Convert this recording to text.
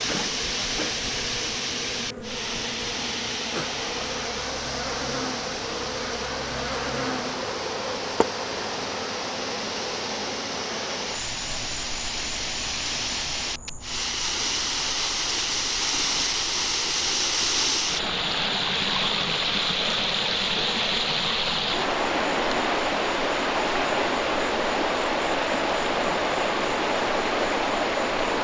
(no speech)